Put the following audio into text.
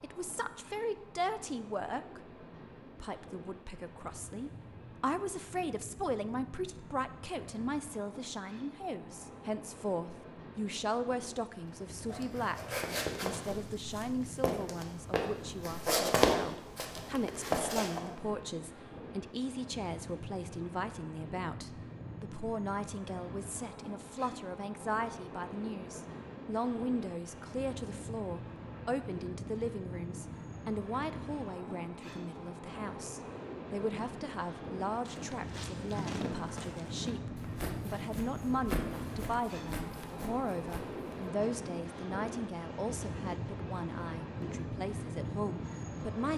"It was such very dirty work," piped the woodpecker crossly. "I was afraid of spoiling my pretty bright coat and my silver shining hose." "Henceforth you shall wear stockings of sooty black instead of the shining silver ones of which you are so proud." Hammocks were slung on the porches, and easy chairs were placed invitingly about. The poor nightingale was set in a flutter of anxiety by the news. Long windows, clear to the floor, opened into the living rooms, and a wide hallway ran through the middle of the house. They would have to have large tracts of land to pasture their sheep, but had not money enough to buy the land. Moreover, in those days the nightingale also had but one eye, country places at home. But my